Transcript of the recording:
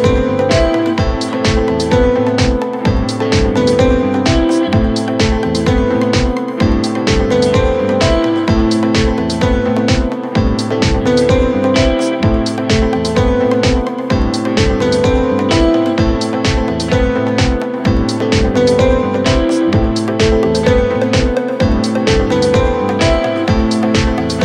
(no speech)